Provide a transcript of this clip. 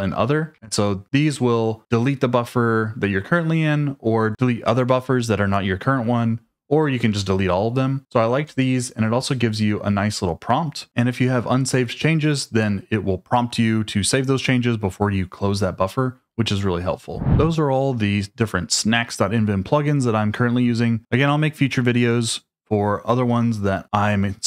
an other. And so these will delete the buffer that you're currently in, or delete other buffers that are not your current one, or you can just delete all of them. So I liked these, and it also gives you a nice little prompt. And if you have unsaved changes, then it will prompt you to save those changes before you close that buffer, which is really helpful. Those are all the different snacks.nvim plugins that I'm currently using. Again, I'll make future videos for other ones that I'm